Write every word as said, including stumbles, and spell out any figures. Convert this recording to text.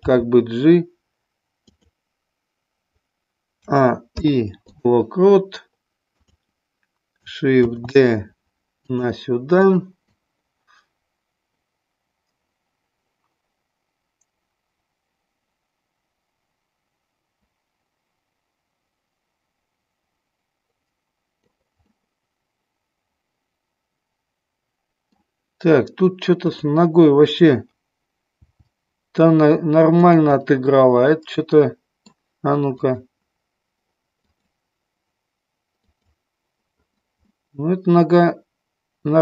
как бы G, A и блокрот, Shift D на сюда. Так, тут что-то с ногой вообще там нормально отыграла, а это что-то, а ну-ка. Ну, это нога